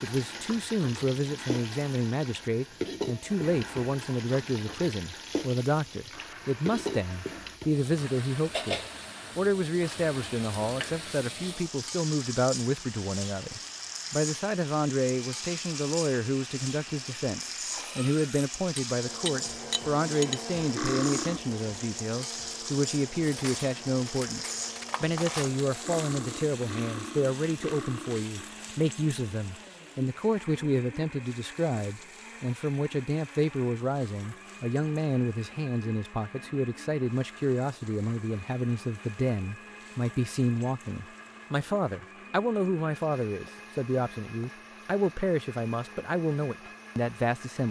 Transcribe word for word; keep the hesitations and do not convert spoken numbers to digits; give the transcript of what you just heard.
It was too soon for a visit from the examining magistrate, and too late for one from the director of the prison, or the doctor. It must, then, be the visitor he hoped for. Order was re-established in the hall, except that a few people still moved about and whispered to one another. By the side of Andre was stationed the lawyer who was to conduct his defense, and who had been appointed by the court, for Andre disdained to pay any attention to those details, to which he appeared to attach no importance. Benedetto, you are fallen into terrible hands. They are ready to open for you. Make use of them. In the court which we have attempted to describe, and from which a damp vapor was rising, a young man with his hands in his pockets, who had excited much curiosity among the inhabitants of the den, might be seen walking. My father. I will know who my father is, said the obstinate youth. I will perish if I must, but I will know it. That vast assembly